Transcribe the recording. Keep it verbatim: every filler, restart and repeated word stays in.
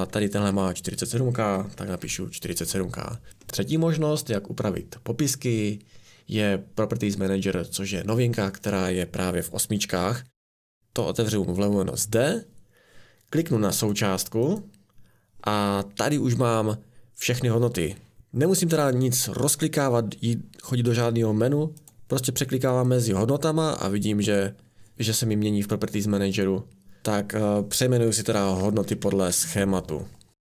A tady tenhle má čtyřicet sedm K, tak napíšu čtyřicet sedm K. Třetí možnost, jak upravit popisky, je Properties Manager, což je novinka, která je právě v osmičkách. To otevřu vlevo zde, kliknu na součástku a tady už mám všechny hodnoty. Nemusím teda nic rozklikávat, jít, chodit do žádného menu, prostě překlikávám mezi hodnotama a vidím, že, že se mi mění v Properties Manageru. Tak uh, přejmenuji si teda hodnoty podle schématu.